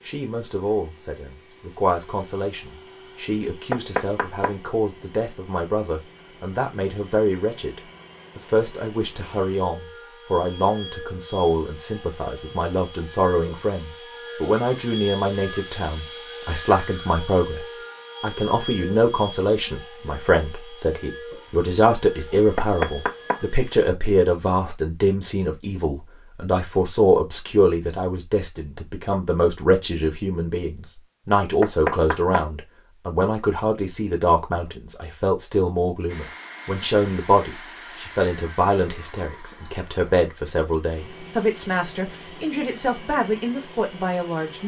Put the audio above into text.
She most of all, said Ernest, requires consolation. She accused herself of having caused the death of my brother, and that made her very wretched. At first I wished to hurry on, for I longed to console and sympathize with my loved and sorrowing friends. But when I drew near my native town, I slackened my progress. I can offer you no consolation, my friend, said he. Your disaster is irreparable. The picture appeared a vast and dim scene of evil, and I foresaw obscurely that I was destined to become the most wretched of human beings. Night also closed around, and when I could hardly see the dark mountains, I felt still more gloomy. When shown the body, she fell into violent hysterics and kept her bed for several days. Of its master, injured itself badly in the foot by a large